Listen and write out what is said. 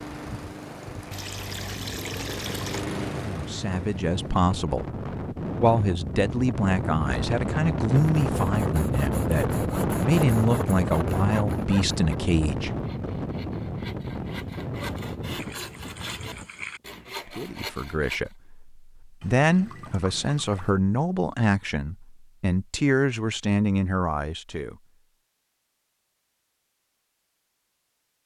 Savage as possible, while his deadly black eyes had a kind of gloomy fire in them that made him look like a wild beast in a cage. Pity for Grisha. Then, of a sense of her noble action, and tears were standing in her eyes too.